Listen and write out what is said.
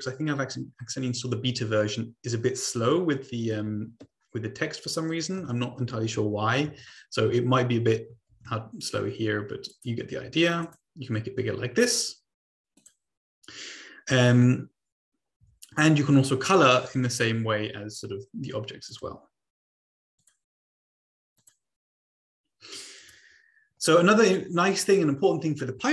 because I think I've accidentally installed the beta version, is a bit slow with the text for some reason. I'm not entirely sure why. So it might be a bit slow here, but you get the idea. You can make it bigger like this. And you can also color in the same way as sort of the objects as well. So another nice thing and important thing for the Python